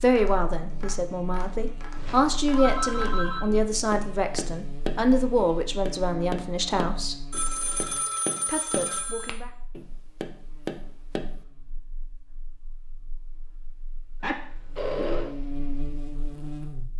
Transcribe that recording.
"Very well then," he said more mildly. "Ask Juliet to meet me on the other side of the Rexton, under the wall which runs around the unfinished house." Cuthbert, walking back...